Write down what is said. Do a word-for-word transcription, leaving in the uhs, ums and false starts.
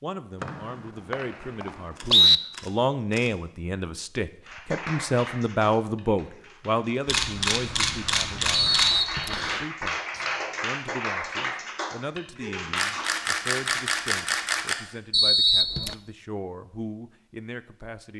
One of them, armed with a very primitive harpoon, a long nail at the end of a stick, kept himself in the bow of the boat, while the other two noiselessly paddled on, with three parts, one to the watchers, another to the Indians, a third to the saints, represented by the captains of the shore, who, in their capacity